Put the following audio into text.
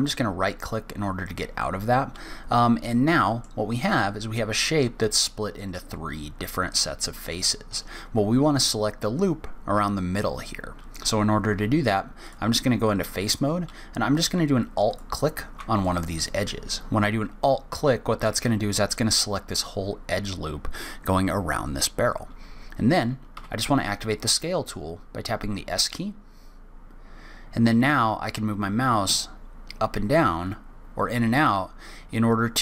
I'm just going to right click in order to get out of that. And now what we have is we have a shape that's split into 3 different sets of faces. Well, we want to select the loop around the middle here. So in order to do that, I'm just going to go into face mode, and I'm just going to do an alt click on one of these edges. When I do an alt click, what that's going to do is that's going to select this whole edge loop going around this barrel. And then I just want to activate the scale tool by tapping the S key. And then now I can move my mouse up and down or in and out in order